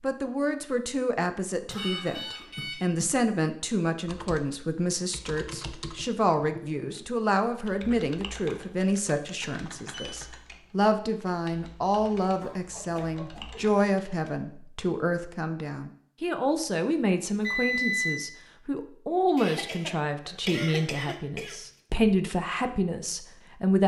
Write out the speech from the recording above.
But the words were too apposite to the event, and the sentiment too much in accordance with Mrs. Sturt's chivalric views to allow of her admitting the truth of any such assurance as this. Love divine, all love excelling, joy of heaven, to earth come down. Here also we made some acquaintances who almost contrived to cheat me into happiness. Pended for happiness, and with